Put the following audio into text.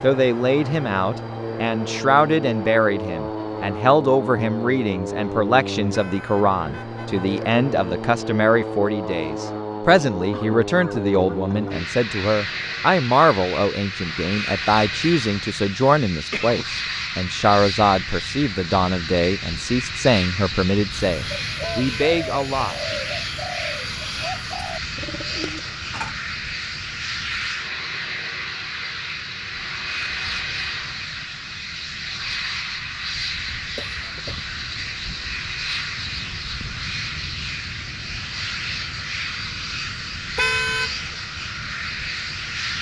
So they laid him out, and shrouded and buried him, and held over him readings and perlections of the Quran, to the end of the customary 40 days. Presently he returned to the old woman and said to her, I marvel, O ancient dame, at thy choosing to sojourn in this place. And Shahrazad perceived the dawn of day and ceased saying her permitted say. We beg Allah.